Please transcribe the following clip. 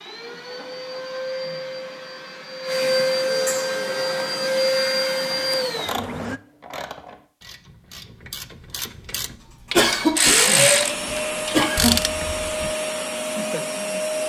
(no speech)